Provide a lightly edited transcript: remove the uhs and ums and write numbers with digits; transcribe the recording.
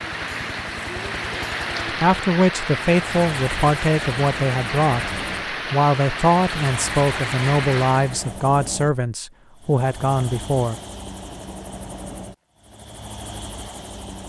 After which the faithful would partake of what they had brought, while they taught and spoke of the noble lives of God's servants who had gone before.